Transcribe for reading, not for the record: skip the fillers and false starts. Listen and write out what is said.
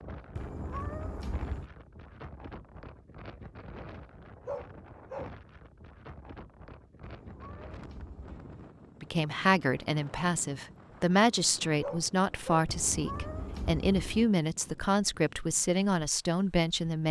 Became haggard and impassive. The magistrate was not far to seek, and in a few minutes the conscript was sitting on a stone bench in the